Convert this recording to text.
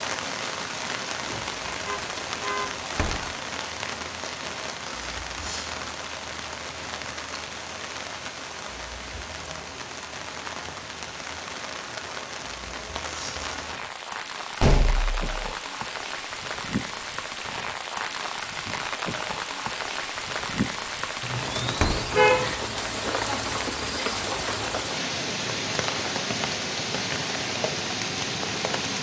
(no speech)